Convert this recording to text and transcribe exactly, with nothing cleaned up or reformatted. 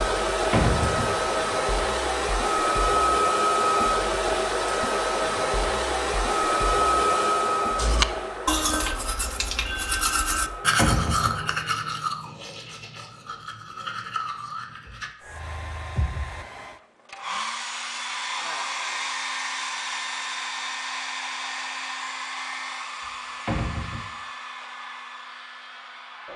(no speech)